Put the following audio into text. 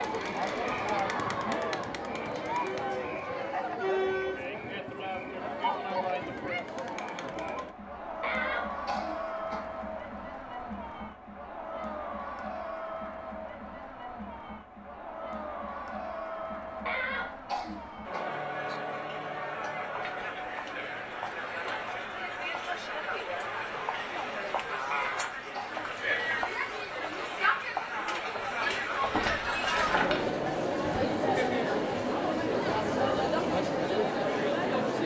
(no speech)